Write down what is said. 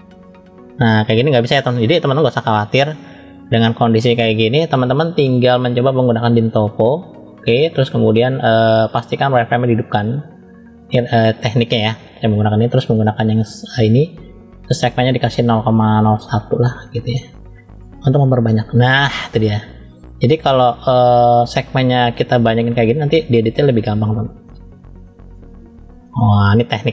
Nah, kayak gini nggak bisa ya teman. Jadi teman-teman gak usah khawatir dengan kondisi kayak gini. Teman-teman tinggal mencoba menggunakan DinTopo. Oke, terus kemudian pastikan wireframe dihidupkan. Tekniknya ya, saya menggunakan ini, terus menggunakan yang ini, terus segmennya dikasih 0,01 lah gitu ya, untuk memperbanyak. Nah itu dia. Jadi kalau segmennya kita banyakin kayak gini, nanti dieditnya lebih gampang teman. Wah, ini teknik